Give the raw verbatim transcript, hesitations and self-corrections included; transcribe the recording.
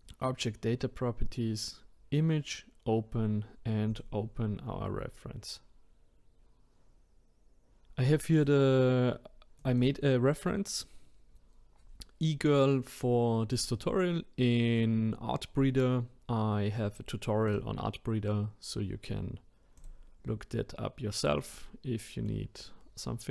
object data properties, image, open, and open our reference. I have here the, I made a reference eGirl for this tutorial. In Artbreeder I have a tutorial on Artbreeder, so you can look that up yourself if you need something